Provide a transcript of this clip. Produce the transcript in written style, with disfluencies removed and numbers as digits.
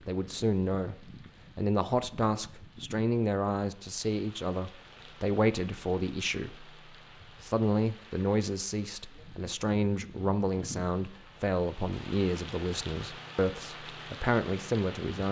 they would soon know, and in the hot dusk, straining their eyes to see each other, they waited for the issue. Suddenly, the noises ceased, and a strange, rumbling sound fell upon the ears of the listeners. Births, apparently similar to his own,